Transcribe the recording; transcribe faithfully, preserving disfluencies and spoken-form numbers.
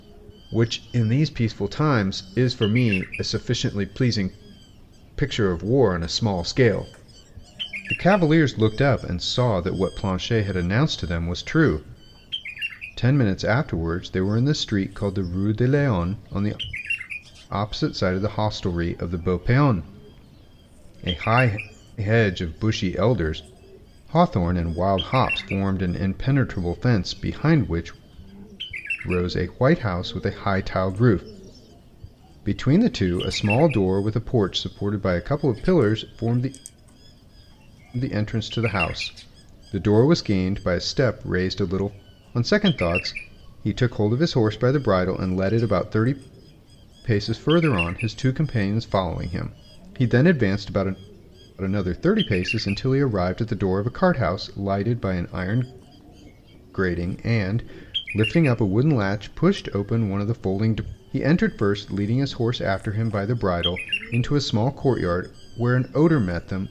which in these peaceful times is for me a sufficiently pleasing picture of war on a small scale. The cavaliers looked up and saw that what Planchet had announced to them was true. Ten minutes afterwards they were in the street called the Rue de Léon, on the opposite side of the hostelry of the Beau Paon. A high hedge of bushy elders, hawthorn, and wild hops formed an impenetrable fence, behind which rose a white house with a high tiled roof. Between the two, a small door with a porch supported by a couple of pillars formed the, the entrance to the house. The door was gained by a step raised a little. On second thoughts, he took hold of his horse by the bridle and led it about thirty paces further on, his two companions following him. He then advanced about, an, about another thirty paces until he arrived at the door of a cart-house lighted by an iron grating, and, lifting up a wooden latch, pushed open one of the folding doors. He entered first, leading his horse after him by the bridle, into a small courtyard where an odor met them